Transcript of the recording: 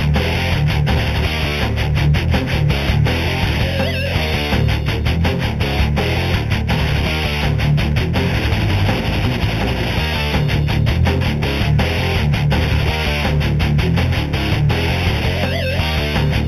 (no speech)